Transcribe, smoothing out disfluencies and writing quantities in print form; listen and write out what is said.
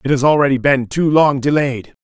It has already been too long delayed.